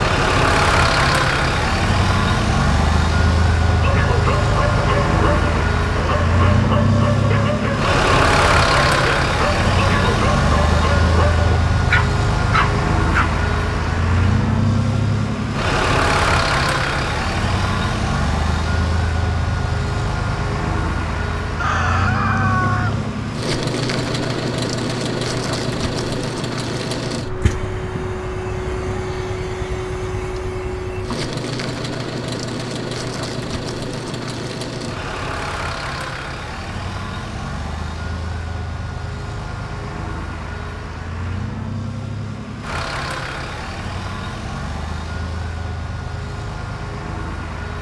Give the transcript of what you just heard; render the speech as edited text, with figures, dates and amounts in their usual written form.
(no speech)